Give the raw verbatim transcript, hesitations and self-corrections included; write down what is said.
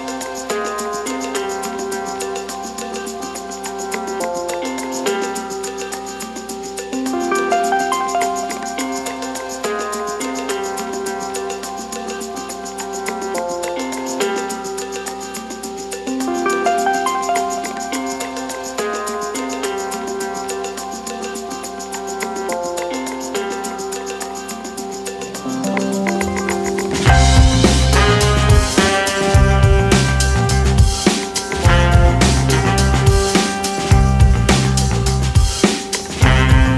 (no speech)